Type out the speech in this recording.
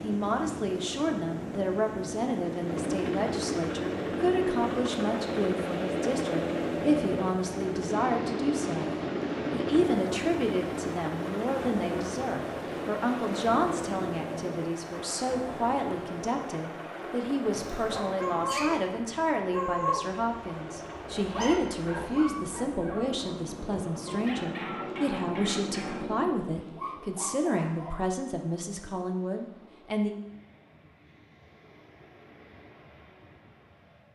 He modestly assured them that a representative in the state legislature could accomplish much good for his district if he honestly desired to do so. He even attributed to them more than they deserved, for Uncle John's telling activities were so quietly conducted that he was personally lost sight of entirely by Mr. Hopkins. She hated to refuse the simple wish of this pleasant stranger, yet how was she to comply with it, considering the presence of Mrs. Collingwood and the